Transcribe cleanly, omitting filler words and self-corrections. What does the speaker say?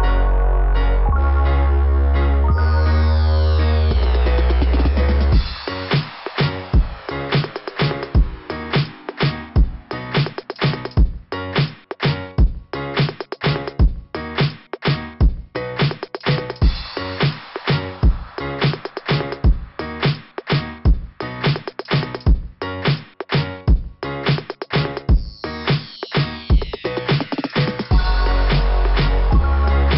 (no speech)